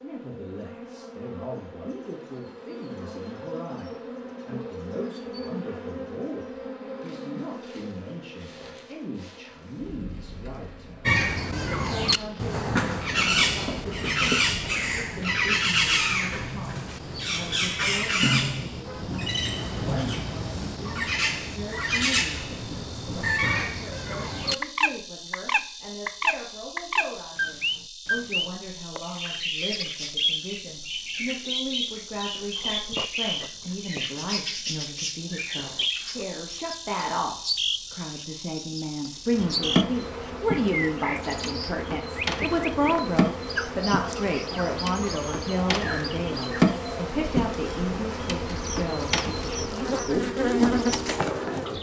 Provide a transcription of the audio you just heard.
Nevertheless, there are wonderful things in our eyes, and the most wonderful of all has not been mentioned by any Chinese writer. So how do you describe the different businesses in the town? Is there another traditional one in here in the region? Ojo wondered how long one could live in such a condition, and if the leaf would gradually sap his strength and even his life in order to feed itself. Here, shut that off, cried the Shaggy Man, springing to his feet. What do you mean by such impertinence? It was a broad road, but not straight, for it wandered over hills and dales, and picked out the easiest places to go. Supple ground,